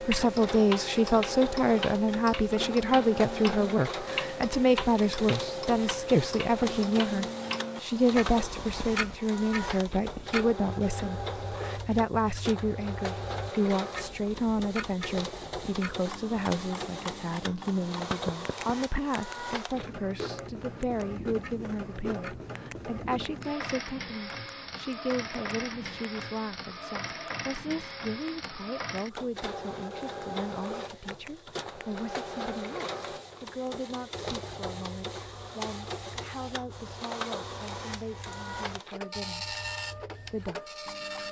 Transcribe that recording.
For several days she felt so tired and unhappy that she could hardly get through her work, and to make matters worse, Denis scarcely ever came near her. She did her best to persuade him to remain with her, but he would not listen, and at last she grew angry. He walked straight on at a venture, keeping close to the houses like a sad and humiliated dog. On the path in front of her stood the fairy who had given her the pail, and as she glanced at Tephany she gave a little mischievous laugh and said, "Was this really the quiet girl who had been so anxious to learn all he could teach her, or was it somebody else?" The girl did not speak for a moment, then held out the small loaf and some bait the hen intended for her dinner. The duck.